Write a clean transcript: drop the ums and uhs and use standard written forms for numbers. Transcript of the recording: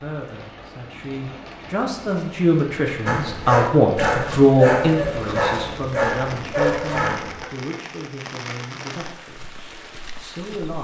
That's actually just as geometricians are wont to draw inferences from their demonstrations to which they give the name deduction, so will